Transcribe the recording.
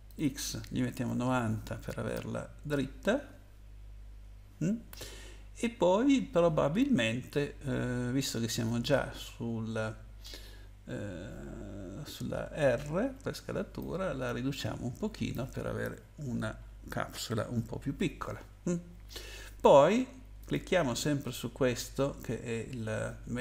x gli mettiamo 90 per averla dritta, e poi probabilmente, visto che siamo già sulla R per scalatura, la riduciamo un pochino per avere una capsula un po' più piccola. Poi clicchiamo sempre su questo che è il